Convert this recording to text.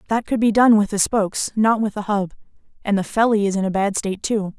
That could be done with the spokes, not with the hub. And the felly is in a bad state too.